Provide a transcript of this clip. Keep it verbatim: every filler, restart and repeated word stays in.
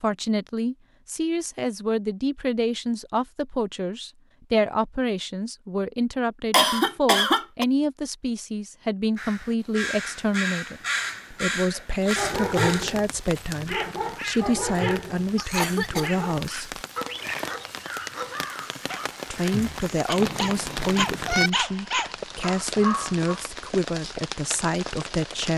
Fortunately, serious as were the depredations of the poachers, their operations were interrupted before any of the species had been completely exterminated. It was past Grinshad's bedtime. She decided on returning to the house. Trained to their utmost point of tension, Catherine's nerves quivered at the sight of that shadow.